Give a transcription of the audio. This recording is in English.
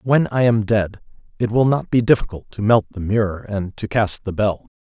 When I am dead, it will not be difficult to melt the mirror and to cast the bell.